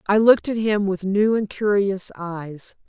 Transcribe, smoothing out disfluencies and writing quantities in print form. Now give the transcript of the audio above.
I looked at him with new and curious eyes.